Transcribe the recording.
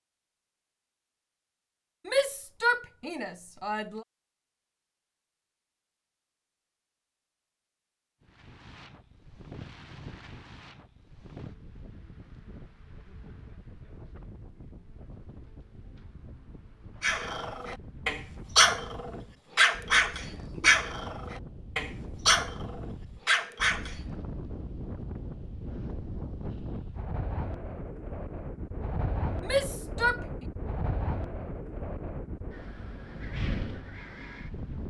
Mr. Penis, I'd like...